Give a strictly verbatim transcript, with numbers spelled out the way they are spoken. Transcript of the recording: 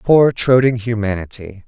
Portraying humanity.